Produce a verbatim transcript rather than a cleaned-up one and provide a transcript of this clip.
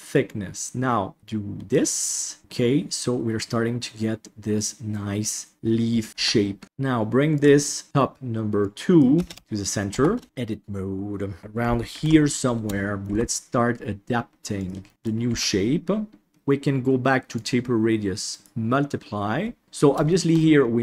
thickness. Now do this. Okay, so we're starting to get this nice leaf shape. Now bring this top number two to the center. Edit mode. Around here somewhere, let's start adapting the new shape. We can go back to taper radius, multiply. So obviously here we